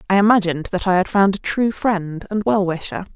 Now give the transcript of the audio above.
I imagined that I had found a true friend and well-wisher.